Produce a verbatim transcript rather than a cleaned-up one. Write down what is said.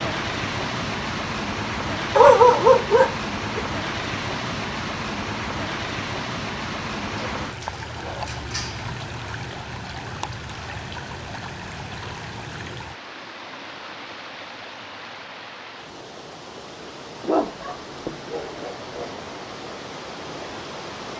(no speech)